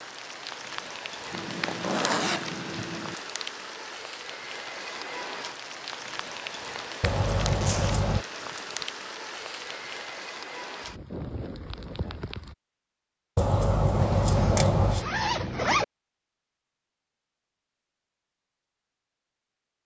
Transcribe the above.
(no speech)